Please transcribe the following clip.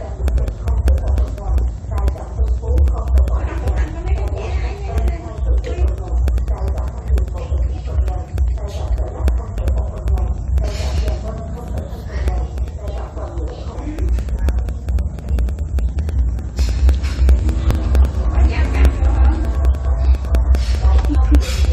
(no speech)